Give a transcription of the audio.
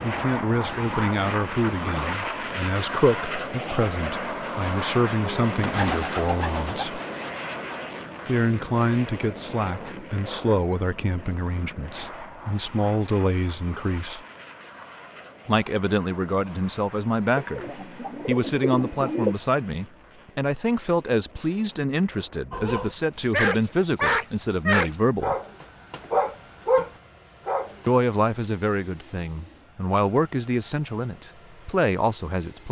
We can't risk opening out our food again, and as cook, at present, I am serving something under for allowance. We are inclined to get slack and slow with our camping arrangements, and small delays increase. Mike evidently regarded himself as my backer. He was sitting on the platform beside me, and I think felt as pleased and interested as if the set-to had been physical instead of merely verbal. Joy of life is a very good thing, and while work is the essential in it, play also has its place.